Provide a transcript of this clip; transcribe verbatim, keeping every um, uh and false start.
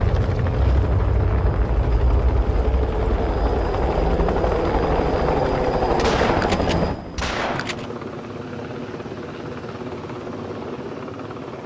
(no speech)